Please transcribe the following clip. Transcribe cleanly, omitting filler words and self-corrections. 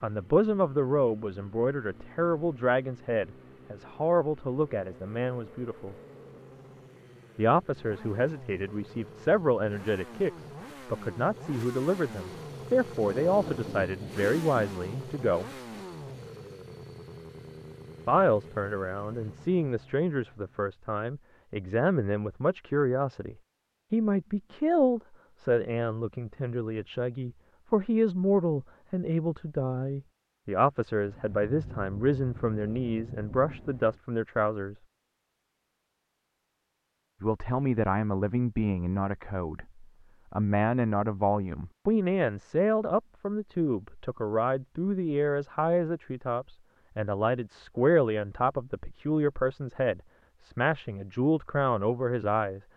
On the bosom of the robe was embroidered a terrible dragon's head, as horrible to look at as the man was beautiful. The officers who hesitated received several energetic kicks, but could not see who delivered them. Therefore, they also decided, very wisely, to go. Files turned around, and seeing the strangers for the first time, examined them with much curiosity. "He might be killed," said Anne, looking tenderly at Shaggy, "for he is mortal and able to die." The officers had by this time risen from their knees and brushed the dust from their trousers. "You will tell me that I am a living being and not a code, a man and not a volume." Queen Anne sailed up from the tube, took a ride through the air as high as the treetops, and alighted squarely on top of the peculiar person's head, smashing a jeweled crown over his eyes,